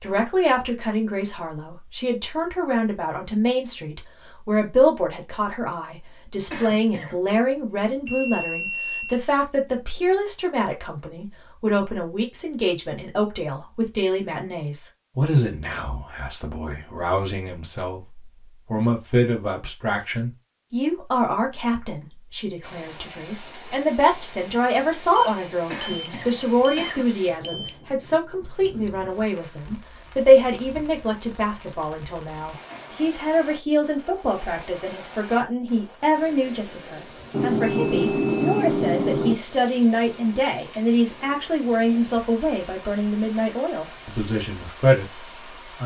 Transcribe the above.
Directly after cutting Grace Harlow, she had turned her roundabout onto Main Street, where a billboard had caught her eye, displaying in glaring red and blue lettering the fact that the Peerless Dramatic Company would open a week's engagement in Oakdale with daily matinees. "What is it now?" asked the boy, rousing himself from a fit of abstraction. "You are our captain," she declared to Grace, "and the best center I ever saw on a girls' team." The sorority enthusiasm had so completely run away with them that they had even neglected basketball until now. "He's head over heels in football practice and has forgotten he ever knew Jessica. As for Hippie, Nora says that he's studying night and day and that he's actually worrying himself away by burning the midnight oil." The position of credit